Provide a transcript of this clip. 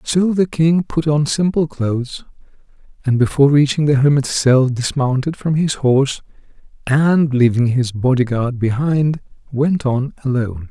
So the king put on simple clothes, and before reaching the hermit's cell dismounted from his horse, and, leaving his bodyguard behind, went on alone.